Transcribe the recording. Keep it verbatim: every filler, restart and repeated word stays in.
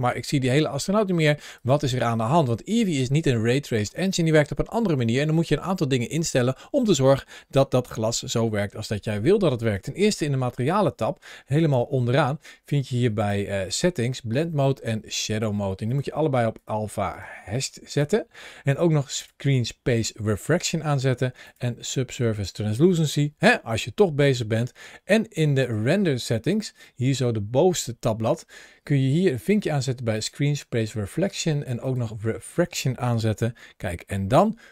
Maar ik zie die hele astronaut niet meer. Wat is er aan de hand? Want Eevee is niet een raytraced engine, die werkt op een andere manier. En dan moet je een aantal dingen instellen om te zorgen dat dat glas zo werkt als dat jij wil dat het werkt. Ten eerste in de materialen tab, helemaal onderaan, vind je hier bij uh, settings, blend mode en shadow mode. En die moet je allebei op alpha hashed zetten. En ook nog screen space refraction aanzetten en subsurface translucency, hè, als je toch bezig bent. En in de render settings, hier zo de bovenste tabblad, kun je hier een vinkje aanzetten bij screen space reflection en ook nog refraction aanzetten. Kijk, en dan